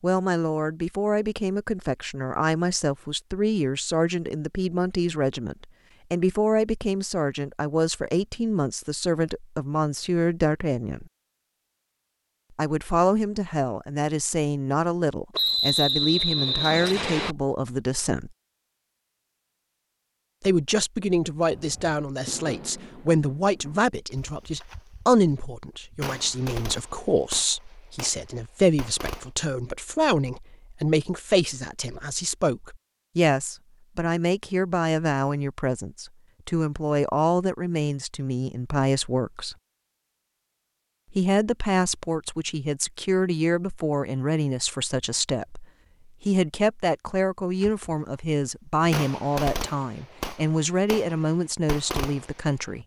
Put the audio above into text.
Well, my lord, before I became a confectioner, I myself was 3 years sergeant in the Piedmontese regiment, and before I became sergeant, I was for 18 months the servant of Monsieur d'Artagnan. I would follow him to hell, and that is saying not a little, as I believe him entirely capable of the descent." They were just beginning to write this down on their slates when the White Rabbit interrupted. "Unimportant, Your Majesty means, of course," he said in a very respectful tone, but frowning and making faces at him as he spoke. "Yes, but I make hereby a vow in your presence to employ all that remains to me in pious works." He had the passports which he had secured a year before in readiness for such a step. He had kept that clerical uniform of his by him all that time, and was ready at a moment's notice to leave the country.